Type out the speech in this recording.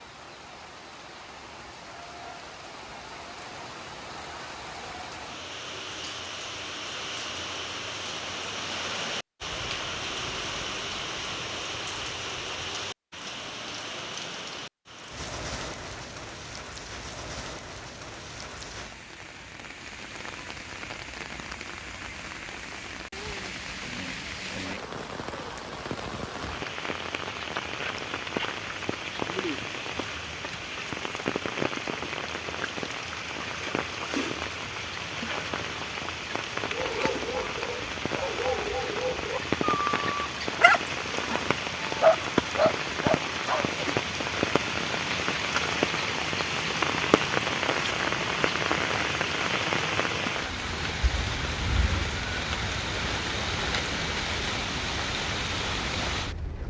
(no speech)